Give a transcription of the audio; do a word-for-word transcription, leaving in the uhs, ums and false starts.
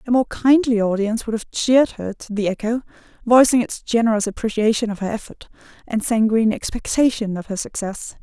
A more kindly audience would have cheered her to the echo, voicing its generous appreciation of her effort and sanguine expectation of her success.